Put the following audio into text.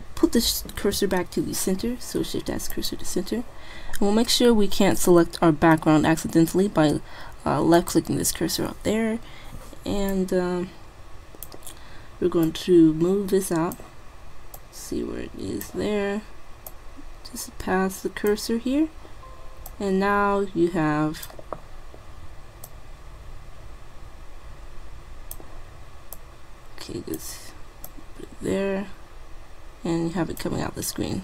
put the cursor back to the center, so Shift S cursor to center. And we'll make sure we can't select our background accidentally by left clicking this cursor up there, and we're going to move this out, see where it is there, just past the cursor here, and now you have this there, and you have it coming out the screen.